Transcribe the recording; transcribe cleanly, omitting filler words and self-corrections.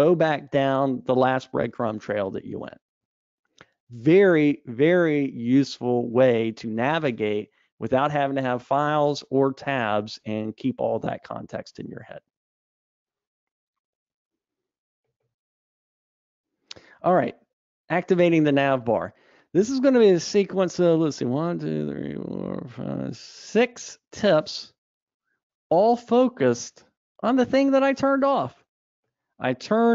go back down the last breadcrumb trail that you went. Very, very useful way to navigate without having to have files or tabs and keep all that context in your head. All right, activating the nav bar. This is going to be a sequence of, let's see, 1, 2, 3, 4, 5, 6 tips, all focused on the thing that I turned off. I turned